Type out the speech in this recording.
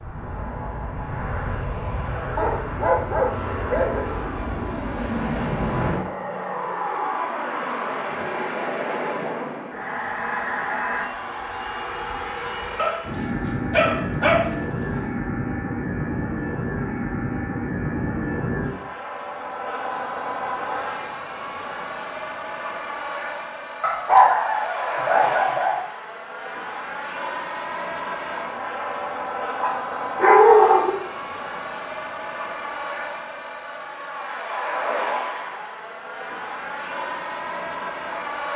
(no speech)